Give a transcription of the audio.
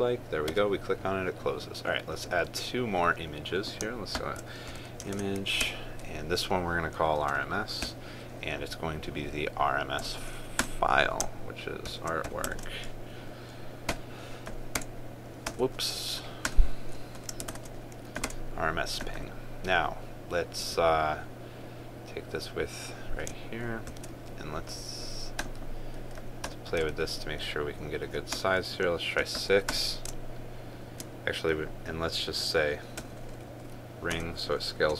like. There we go. We click on it, it closes. All right, let's add 2 more images here. Let's go image, and this one we're going to call RMS, and it's going to be the RMS file, which is artwork. Whoops. RMS ping. Now let's take this width right here, and let's play with this to make sure we can get a good size here. Let's try 6. Actually, and let's just say ring so it scales